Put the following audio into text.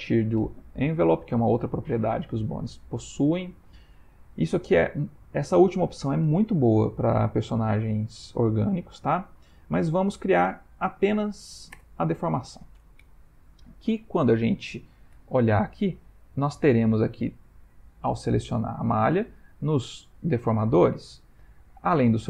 partir do envelope, que é uma outra propriedade que os bonds possuem. Isso aqui essa última opção é muito boa para personagens orgânicos, tá? Mas vamos criar apenas a deformação. Que quando a gente olhar aqui, nós teremos aqui, ao selecionar a malha, nos deformadores, além do